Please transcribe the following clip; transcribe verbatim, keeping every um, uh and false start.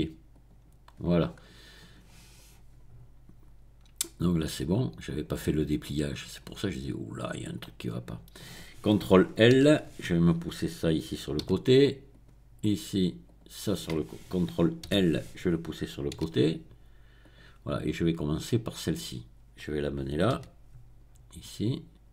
Voilà. Donc là c'est bon, j'avais pas fait le dépliage, c'est pour ça que je dis oh là il y a un truc qui va pas. contrôle L, je vais me pousser ça ici sur le côté, ici ça sur le contrôle L, je vais le pousser sur le côté. Voilà, et je vais commencer par celle-ci. Je vais la mener là, ici,